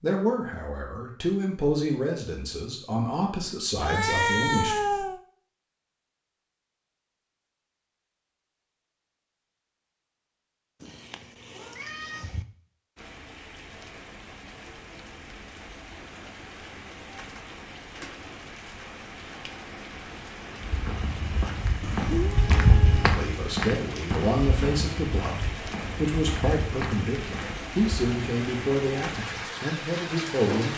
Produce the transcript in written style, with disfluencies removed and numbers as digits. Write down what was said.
There were, however, two imposing residences on opposite sides of the only street. Steadily along the face of the bluff, which was quite perpendicular. He soon came before the aperture, and headed his boat in